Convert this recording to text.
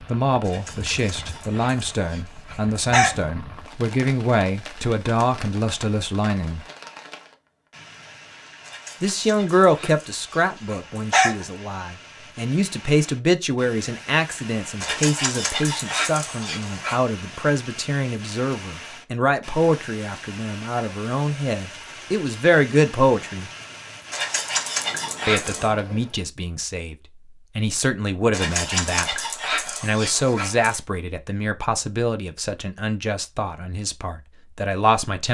The marble, the schist, the limestone, and the sandstone were giving way to a dark and lusterless lining. This young girl kept a scrapbook when she was alive, and used to paste obituaries and accidents and cases of patient suffering in and out of the Presbyterian Observer, and write poetry after them out of her own head. It was very good poetry. At the thought of Mitya's being saved, and he certainly would have imagined that, and I was so exasperated at the mere possibility of such an unjust thought on his part that I lost my temper.